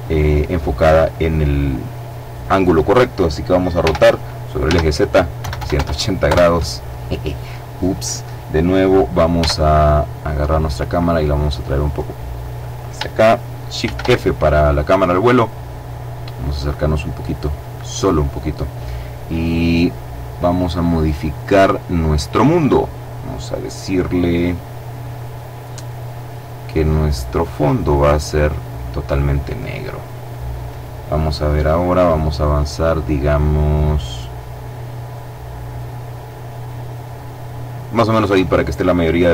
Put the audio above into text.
enfocada en el ángulo correcto, así que vamos a rotar sobre el eje Z 180 grados. Ups. De nuevo vamos a agarrar nuestra cámara y la vamos a traer un poco hasta acá. Shift F para la cámara al vuelo. Vamos a acercarnos un poquito, solo un poquito, y vamos a modificar nuestro mundo. Vamos a decirle que nuestro fondo va a ser totalmente negro. Vamos a ver ahora, vamos a avanzar, digamos más o menos ahí, para que esté la mayoría